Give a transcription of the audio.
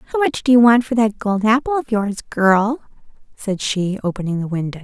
"How much do you want for that gold apple of yours, girl?" said she, opening the window.